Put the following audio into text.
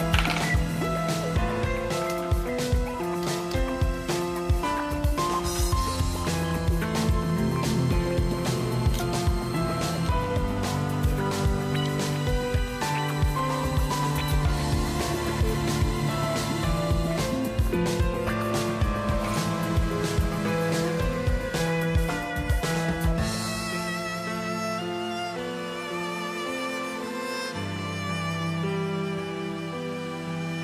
(no speech)